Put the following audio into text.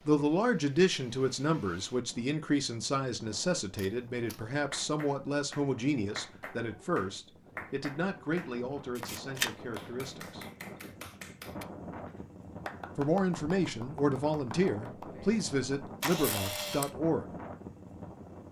Though the large addition to its numbers which the increase in size necessitated made it perhaps somewhat less homogeneous than at first, it did not greatly alter its essential characteristics. For more information or to volunteer, please visit LibriVox.org.